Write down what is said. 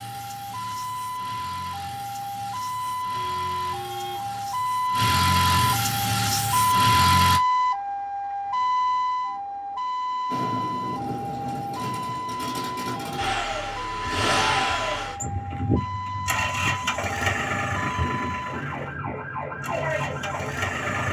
(no speech)